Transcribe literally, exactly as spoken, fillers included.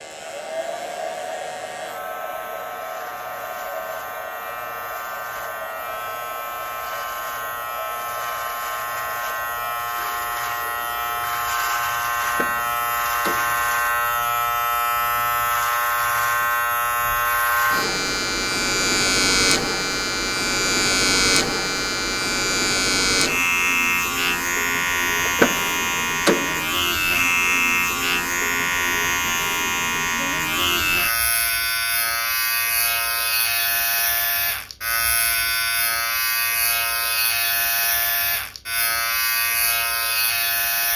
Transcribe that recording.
(no speech)